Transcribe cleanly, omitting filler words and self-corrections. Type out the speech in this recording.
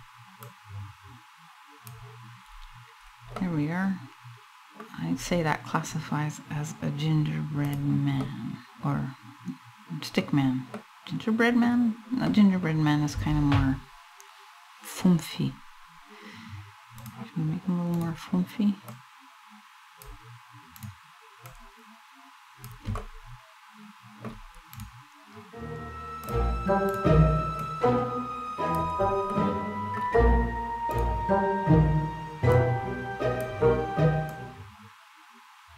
There we are. I'd say that classifies as a gingerbread man, or stick man. Gingerbread man? No, gingerbread man is kind of more funky. Should we make him a little more funky?